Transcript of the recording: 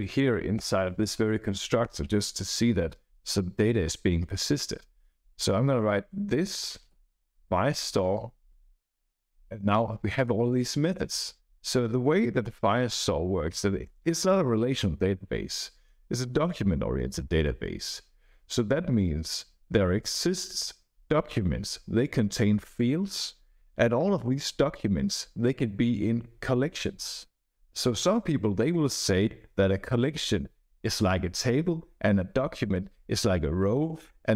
here inside of this very constructor just to see that some data is being persisted. So I'm going to write this by store, and now we have all these methods. So the way that the Firestore works, that it's not a relational database, it's a document-oriented database. So that means there exists documents, they contain fields, and all of these documents, they can be in collections. So some people, they will say that a collection is like a table and a document is like a row, and